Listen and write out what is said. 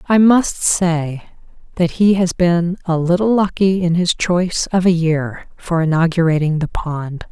I must say that he has been a little lucky in his choice of a year for inaugurating the pond.